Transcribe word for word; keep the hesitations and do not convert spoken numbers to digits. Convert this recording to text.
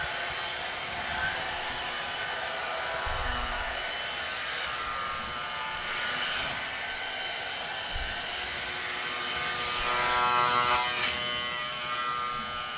(no speech)